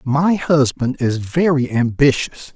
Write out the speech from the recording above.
My husband is very ambitious.